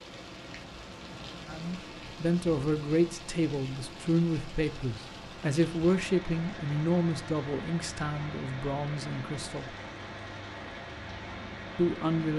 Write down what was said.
Bent over a great table strewn with papers, as if worshipping an enormous double inkstand of bronze and crystal. 2 unrelated